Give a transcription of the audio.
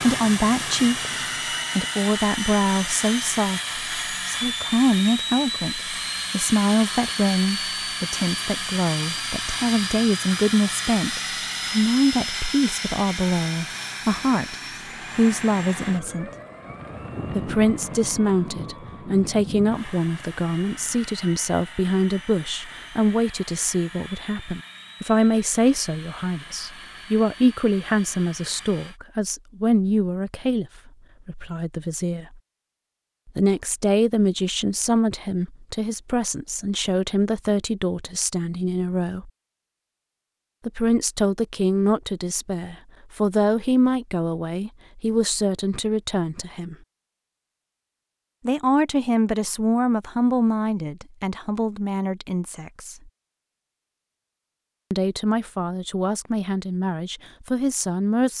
and on that cheek, and o'er that brow so soft, so calm yet eloquent, the smiles that ring, the tints that glow, that tell of days in goodness spent, and mind at peace with all below, a heart whose love is innocent. The prince dismounted, and taking up one of the garments, seated himself behind a bush, and waited to see what would happen. "If I may say so, your highness, you are equally handsome as a stork, as when you were a caliph," replied the vizier. The next day the magician summoned him to his presence, and showed him the 30 daughters standing in a row. The prince told the king not to despair, for though he might go away, he was certain to return to him. They are to him but a swarm of humble-minded and humble-mannered insects. One day to my father to ask my hand in marriage for his son Mirza.